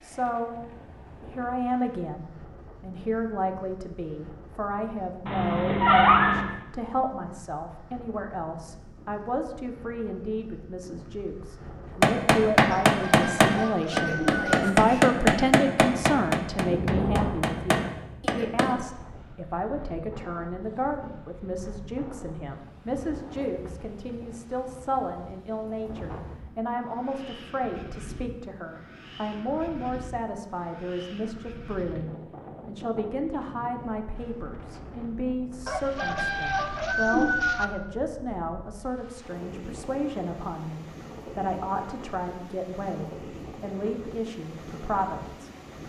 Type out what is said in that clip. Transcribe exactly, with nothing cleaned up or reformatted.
So here I am again, and here likely to be, for I have no courage to help myself anywhere else. I was too free indeed with Missus Jukes, led to it by her dissimulation, and by her pretended concern to make me happy with you. He asked if I would take a turn in the garden with Missus Jukes and him. Missus Jukes continues still sullen and ill-natured, and I am almost afraid to speak to her. I am more and more satisfied there is mischief brewing, and shall begin to hide my papers and be circumspect. Well, I have just now a sort of strange persuasion upon me that I ought to try to get away and leave the issue to Providence.